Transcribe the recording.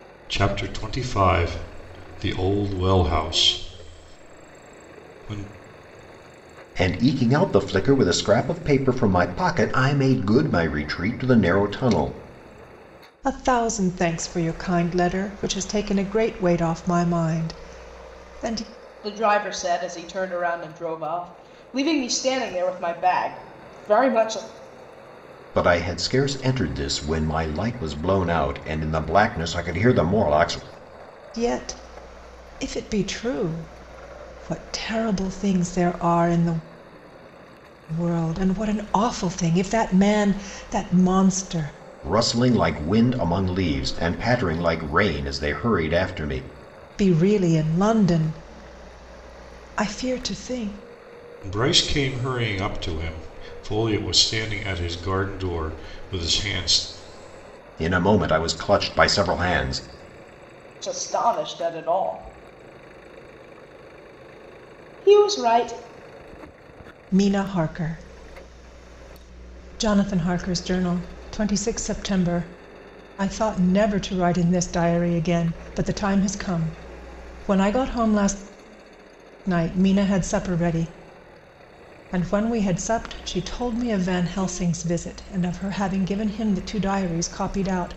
Chapter 25 The Old Well House. And eking out the flicker with a scrap of paper from my pocket, I made good my retreat to the narrow tunnel. 1,000 thanks for your kind letter, which has taken a great weight off my mind. And the driver said as he turned around and drove off, leaving me standing there with my bag, very much. But I had scarce entered this when my light was blown out, and in the blackness I could hear the Morlocks. Yet, if it be true, what terrible things there are in the world, and what an awful thing if that man, that monster, rustling like wind among leaves and pattering like rain as they hurried after me, be really in London. I fear to think. Bryce came hurrying up to him. Folliot was standing at his garden door with his hands. In a moment I was clutched by several hands, astonished at it all. He was right. Mina Harker. Jonathan Harker's journal, 26 September. I thought never to write in this diary again, but the time has come. When I got home last night, Mina had supper ready. And when we had supped, she told me of Van Helsing's visit, and of her having given him the 2 diaries copied out.